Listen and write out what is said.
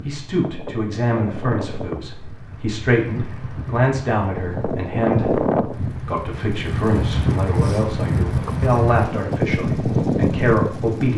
He stooped to examine the furnace flues. He straightened, glanced down at her, and hemmed, "Got to fix your furnace, no matter what else I do." They all laughed artificially, and Carol obediently